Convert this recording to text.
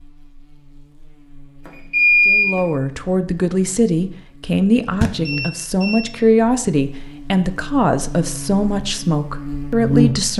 Still lower toward the goodly city came the object of so much curiosity and the cause of so much smoke. Accurately discerned